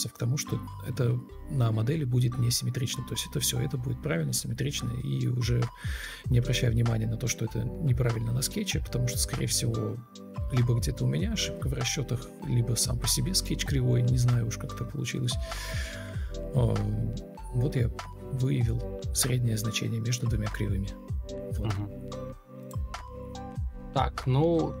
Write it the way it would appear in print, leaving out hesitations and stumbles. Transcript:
к тому, что это на модели будет несимметрично. То есть это будет правильно, симметрично, и уже не обращая внимания на то, что это неправильно на скетче, потому что, скорее всего, либо где-то у меня ошибка в расчетах, либо сам по себе скетч кривой, не знаю уж, как так получилось. Вот я выявил среднее значение между двумя кривыми. Вот. Так, ну,